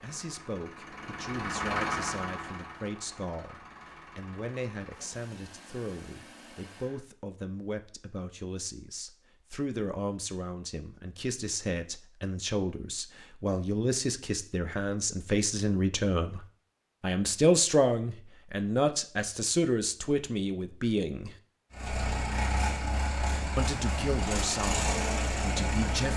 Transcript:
As he spoke, he drew his rags aside from the great skull, and when they had examined it thoroughly, they both of them wept about Ulysses, threw their arms around him, and kissed his head and shoulders, while Ulysses kissed their hands and faces in return. "I am still strong, and not as the suitors twit me with being." "Wanted to kill yourself, and to be Jeff